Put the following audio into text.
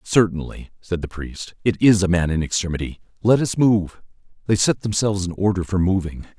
"Certainly," said the priest. "It is a man in extremity. Let us move." They set themselves in order for moving.